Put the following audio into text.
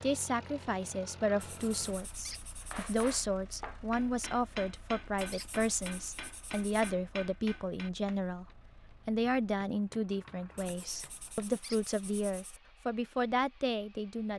These sacrifices were of two sorts. Of those sorts, one was offered for private persons, and the other for the people in general. And they are done in two different ways. Of the fruits of the earth, for before that day they do not